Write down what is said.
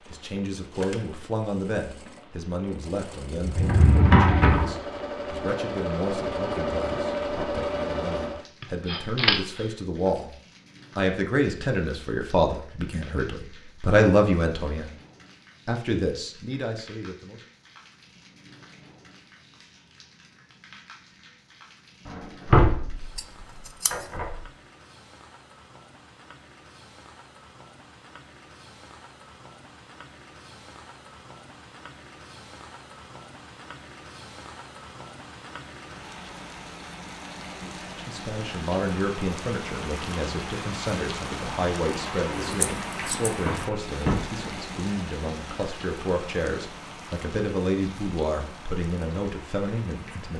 His changes of clothing were flung on the bed. His money was left on the unpainted walls. His wretched little morsel of looking glass, propped up by the line, had been turned with his face to the wall. "I have the greatest tenderness for your father," he began hurriedly, "but I love you, Antonia. After this, need I say that the most..." Spanish and modern European furniture looking as if different centers under the high white spread of the ceiling, silver and porcelain and tinsels gleamed among a cluster of dwarf chairs, like a bit of a lady's boudoir, putting in a note of feminine and intimate